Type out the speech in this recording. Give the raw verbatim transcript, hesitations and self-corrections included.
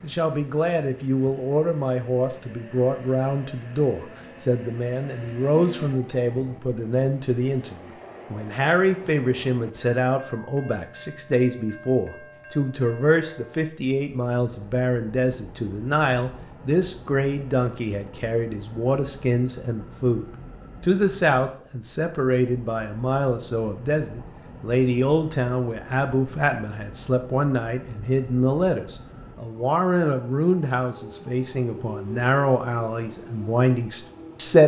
"Shall be glad if you will order my horse to be brought round to the door," said the man, and he rose from the table to put an end to the interview. When Harry Feversham had set out from Obak six days before to traverse the fifty eight miles of barren desert to the Nile, this grey donkey had carried his water skins and food. To the south, and separated by a mile or so of desert, lay the old town where Abou Fatma had slept one night and hidden the letters, a warren of ruined houses facing upon narrow alleys and winding streets, set